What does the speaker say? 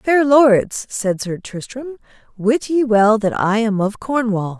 "Fair lords," said Sir Tristram, "wit ye well that I am of Cornwall,